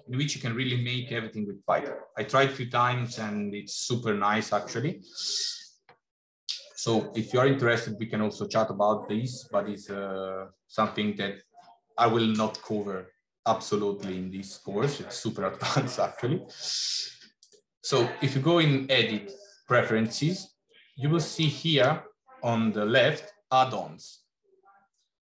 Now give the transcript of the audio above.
in which you can really make everything with Python. I tried a few times and it's super nice actually. So if you are interested, we can also chat about this, but it's something that I will not cover absolutely in this course. It's super advanced actually. So if you go in Edit, Preferences, you will see here on the left, add-ons.